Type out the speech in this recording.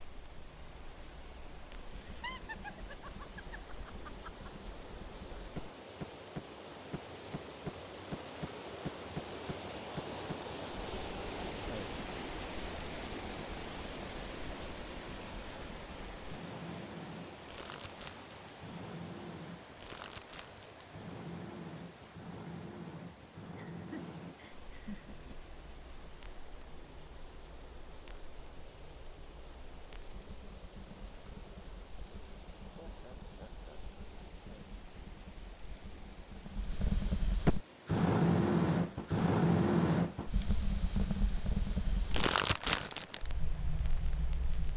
(no speech)